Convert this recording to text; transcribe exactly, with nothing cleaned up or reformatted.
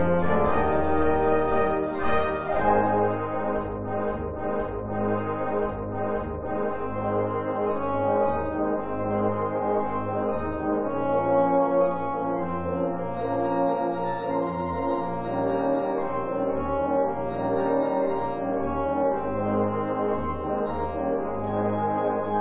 (no speech)